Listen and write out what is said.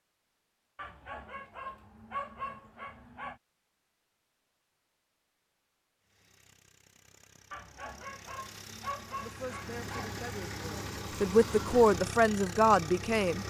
But with the cord the friends of God became.